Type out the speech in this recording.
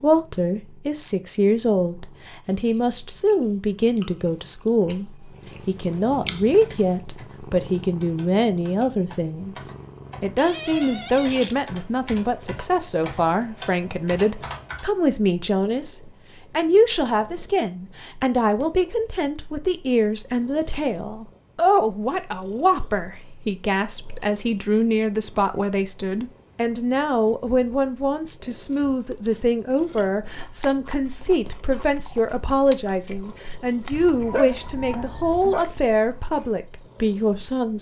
Walter is 6 years old, and he must soon begin to go to school. He cannot read yet, but he can do many other things." "It does seem as though he had met with nothing but success so far," Frank admitted. "Come with me, Jonas, and you shall have the skin, and I will be content with the ears and the tail." "Oh, what a whopper!" he gasped as he drew near the spot where they stood. "And now, when one wants to smooth the thing over, some conceit prevents your apologizing, and you wish to make the whole affair public." "Be your son